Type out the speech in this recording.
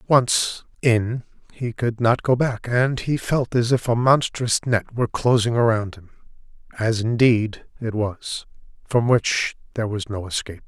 Once in, he could not go back, and he felt as if a monstrous net were closing around him, as indeed it was, from which there was no escape.